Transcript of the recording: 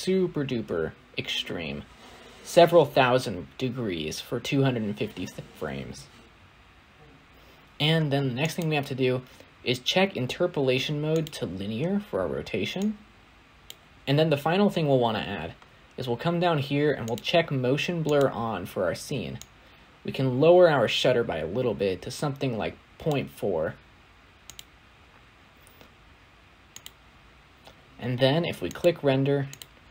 super duper extreme. Several thousand degrees for 250 frames. And then the next thing we have to do is check interpolation mode to linear for our rotation. And then the final thing we'll want to add is we'll come down here and we'll check motion blur on for our scene. We can lower our shutter by a little bit to something like 0.4. And then if we click render,